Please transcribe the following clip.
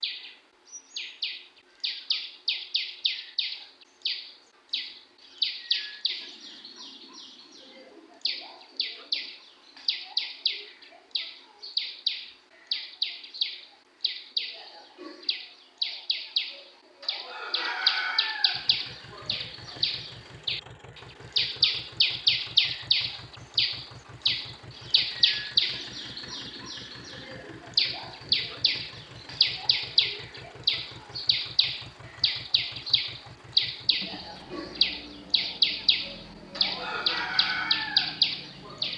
(no speech)